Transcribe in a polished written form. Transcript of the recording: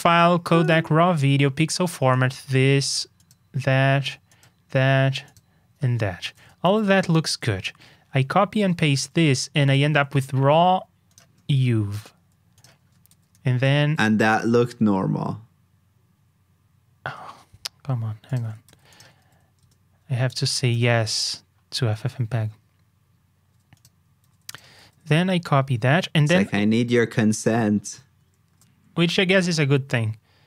file, codec, raw video, pixel format, this, that, and that. All of that looks good. I copy and paste this, and I end up with raw UV. And then... And that looked normal. Oh, come on, hang on. I have to say yes to FFmpeg. Then I copy that, and then... It's like, I need your consent. Which I guess is a good thing.